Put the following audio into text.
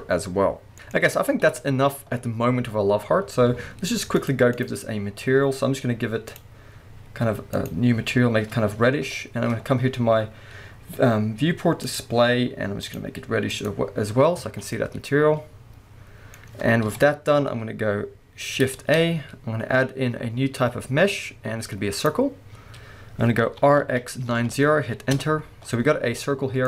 as well. Okay, so I think that's enough at the moment of our love heart. So let's just quickly go give this a material. So I'm just going to give it kind of a new material, make it kind of reddish. And I'm going to come here to my viewport display, and I'm just going to make it reddish as well so I can see that material. And with that done, I'm going to go Shift A. I'm going to add in a new type of mesh, and it's going to be a circle. I'm going to go RX90, hit enter. So we got a circle here.